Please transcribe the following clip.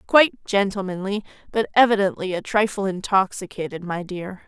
Quite gentlemanly, but evidently a trifle intoxicated, my dear.